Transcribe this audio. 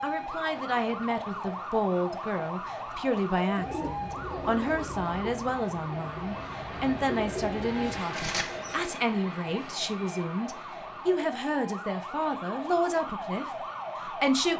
I replied that I had met with the bold girl purely by accident, on her side as well as on mine, and then I started a new topic. "At any rate," she resumed, "you have heard of their father, Lord Uppercliff?" "And shoot